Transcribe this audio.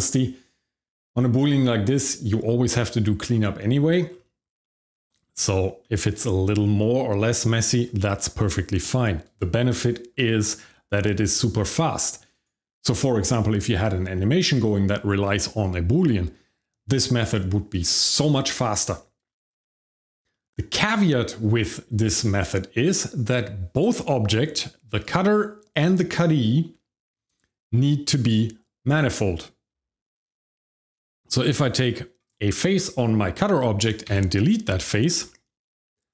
On a Boolean like this, you always have to do cleanup anyway. So if it's a little more or less messy, that's perfectly fine. The benefit is that it is super fast. So for example, if you had an animation going that relies on a Boolean, this method would be so much faster. The caveat with this method is that both object, the cutter and the cuttee, need to be manifold. So if I take a face on my cutter object and delete that face,